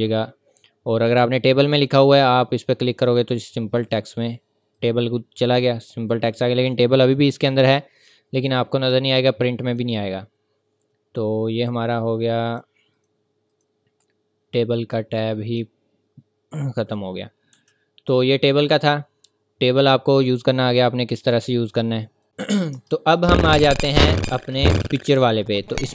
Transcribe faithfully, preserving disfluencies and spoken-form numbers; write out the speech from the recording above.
और अगर आपने टेबल में लिखा हुआ है आप इस पर क्लिक करोगे तो सिंपल टेक्स्ट में टेबल को चला गया, सिंपल टेक्स्ट आ गया, लेकिन टेबल अभी भी इसके अंदर है लेकिन आपको नज़र नहीं आएगा, प्रिंट में भी नहीं आएगा। तो ये हमारा हो गया, टेबल का टैब ही ख़त्म हो गया। तो ये टेबल का था, टेबल आपको यूज़ करना आ गया, आपने किस तरह से यूज़ करना है। तो अब हम आ जाते हैं अपने पिक्चर वाले पे। तो इस